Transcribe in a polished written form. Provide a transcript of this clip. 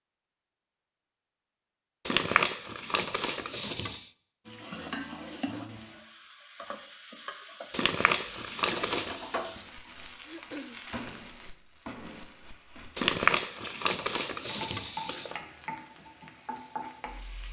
(no speech)